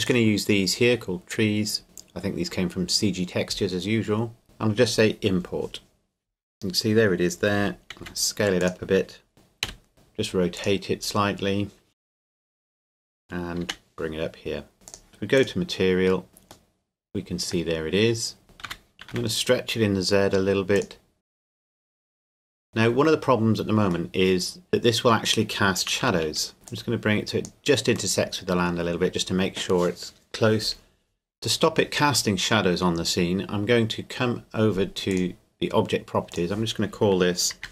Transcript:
just going to use these here called trees. I think these came from CG Textures as usual. I'll just say import. You can see there it is there. Scale it up a bit. Just rotate it slightly and bring it up here. If we go to material, we can see there it is. I'm going to stretch it in the Z a little bit. Now, one of the problems at the moment is that this will actually cast shadows. I'm just going to bring it so it just intersects with the land a little bit just to make sure it's close. To stop it casting shadows on the scene, I'm going to come over to the object properties. I'm just going to call this